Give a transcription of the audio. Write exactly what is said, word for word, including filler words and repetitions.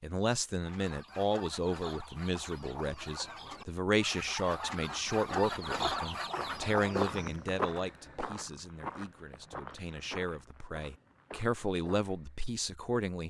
In less than a minute, all was over with the miserable wretches. The voracious sharks made short work of it with them, tearing living and dead alike to pieces in their eagerness to obtain a share of the prey. Carefully leveled the piece accordingly,